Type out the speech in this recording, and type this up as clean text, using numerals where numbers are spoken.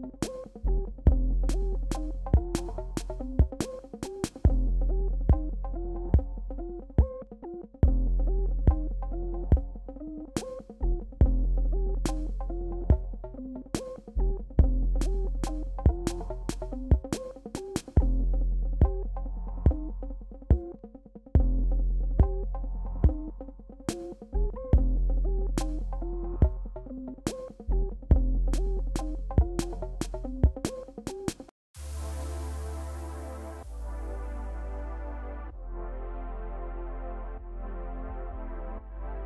(no speech)